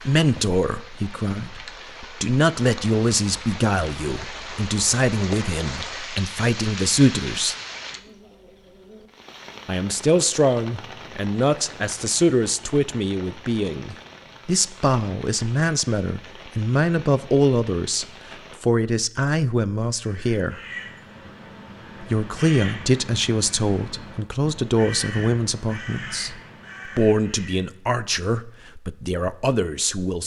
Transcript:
"Mentor," he cried, "do not let Ulysses beguile you into siding with him and fighting the suitors." "I am still strong, and not as the suitors twit me with being." "This bow is a man's matter, and mine above all others, for it is I who am master here." Euryclea did as she was told, and closed the doors of the women's apartments. "Born to be an archer, but there are others who will